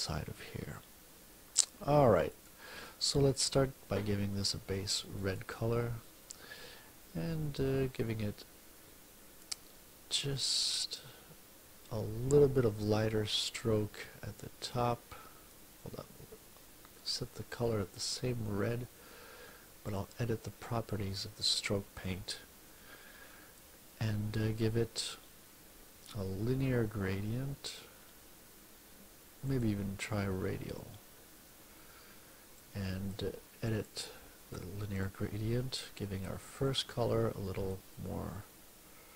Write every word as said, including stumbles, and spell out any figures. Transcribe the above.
side of here. Alright, so let's start by giving this a base red color and uh, giving it just a little bit of lighter stroke at the top. Hold on. Set the color at the same red, but I'll edit the properties of the stroke paint and uh, give it a linear gradient, maybe even try radial, and uh, edit the linear gradient, giving our first color a little more